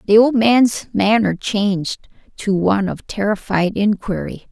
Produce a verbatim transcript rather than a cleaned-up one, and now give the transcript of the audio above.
The old man's manner changed to one of terrified inquiry.